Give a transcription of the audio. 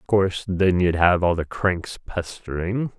Of course, then you'd have all the cranks pestering.